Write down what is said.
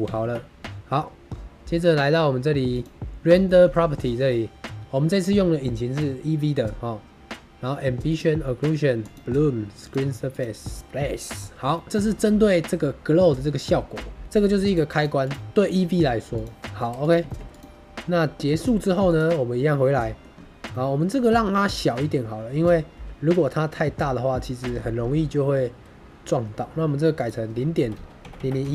好了，好，接着来到我们这里 Render Property 这里，我们这次用的引擎是 EV 的哦。然后 Ambition Occlusion Bloom Screen Surface Splash， 好，这是针对这个 Glow 的这个效果，这个就是一个开关，对 EV 来说，好 ，OK。那结束之后呢，我们一样回来，好，我们这个让它小一点好了，因为如果它太大的话，其实很容易就会撞到。那我们这个改成0.001。